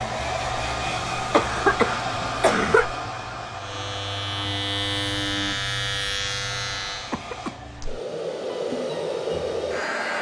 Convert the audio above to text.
(no speech)